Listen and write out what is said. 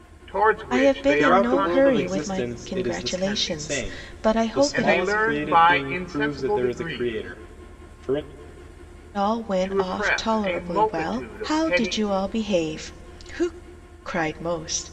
towards which I have been in no hurry with my congratulations, but I hope that they learn by insensible degrees. It all went off tolerably well. How did you all behave? Who cried most?